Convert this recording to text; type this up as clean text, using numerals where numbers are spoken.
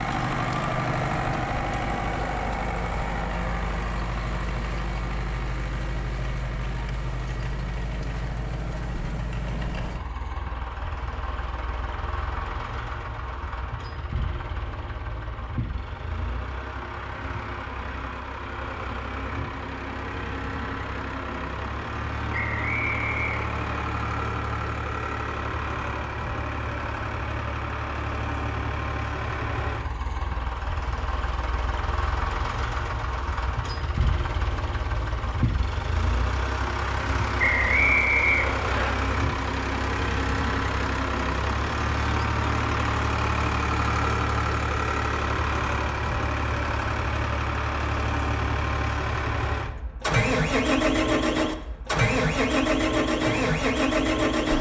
(no speech)